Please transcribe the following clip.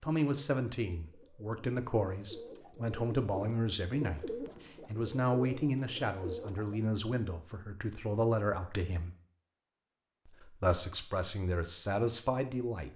Tommy was 17, worked in the quarries, went home to Bollingers every night, and was now waiting in the shadows under Lena's window for her to throw the letter up to him, thus expressing their satisfied delight